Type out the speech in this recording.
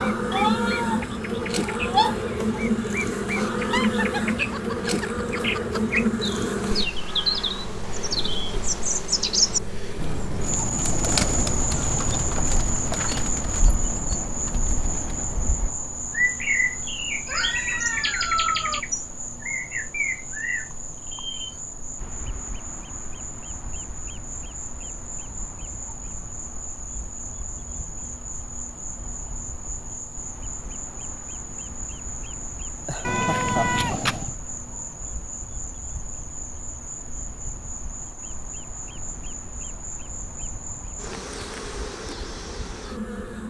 (no speech)